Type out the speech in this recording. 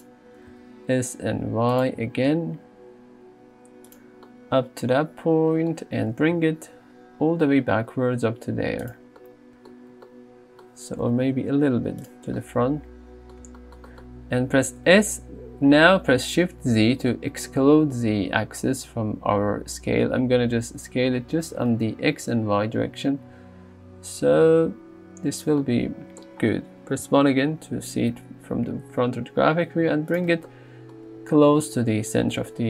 S and Y again up to that point and bring it all the way backwards up to there. So, or maybe a little bit to the front, and press S. Now press Shift Z to exclude the axis from our scale. I'm gonna just scale it just on the X and Y direction, so this will be good. Press 1 again to see it from the front of the graphic view and bring it close to the center of the